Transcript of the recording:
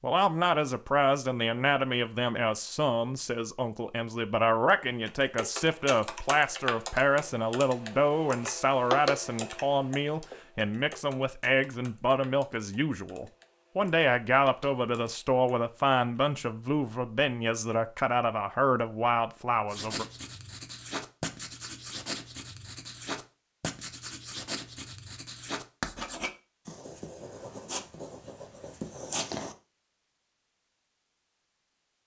"Well, I'm not as apprised in the anatomy of them as some," says Uncle Emsley, "but I reckon you take a sift of plaster of Paris and a little dough and saleratus and cornmeal and mix them with eggs and buttermilk as usual." One day I galloped over to the store with a fine bunch of blue verbenias that I cut out of a herd of wild flowers over...